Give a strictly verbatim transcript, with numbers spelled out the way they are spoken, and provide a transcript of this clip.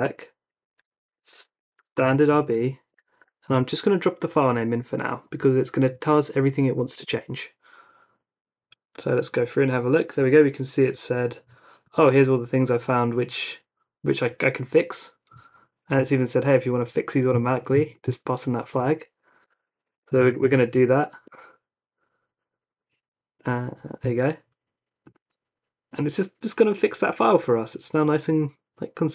Back, standard R B, and I'm just going to drop the file name in for now because it's going to tell us everything it wants to change. So let's go through and have a look. There we go. We can see it said, oh, here's all the things I found which which I, I can fix. And it's even said, hey, if you want to fix these automatically, just pass in that flag. So we're going to do that. Uh, there you go. And it's just, just going to fix that file for us. It's now nice and like consistent.